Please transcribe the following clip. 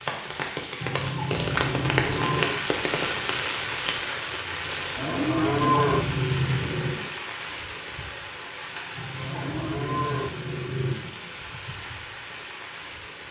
(no speech)